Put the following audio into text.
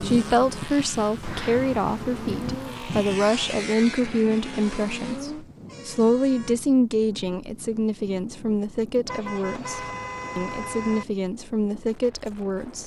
She felt herself carried off her feet by the rush of incoherent impressions, slowly disengaging its significance from the thicket of words.